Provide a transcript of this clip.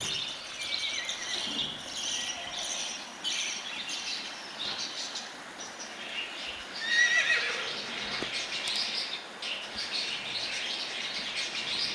(no speech)